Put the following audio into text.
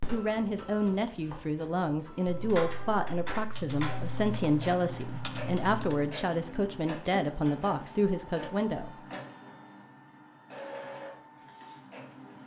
who ran his own nephew through the lungs in a duel fought in a paroxysm of sentient jealousy, and afterwards shot his coachman dead upon the box through his coach window.